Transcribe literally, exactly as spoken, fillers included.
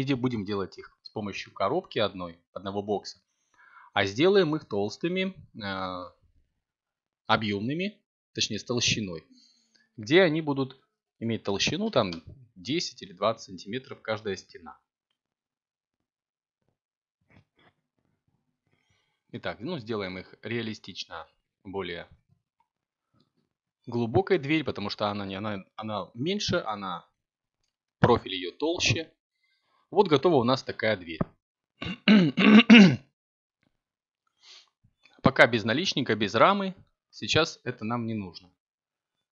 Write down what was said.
виде будем делать их с помощью коробки одной, одного бокса. А сделаем их толстыми, э, объемными, точнее с толщиной. Где они будут иметь толщину там десять или двадцать сантиметров каждая стена. Итак, ну сделаем их реалистично более глубокой дверь, потому что она, не, она, она меньше, она, профиль ее толще. Вот готова у нас такая дверь. Пока без наличника, без рамы. Сейчас это нам не нужно.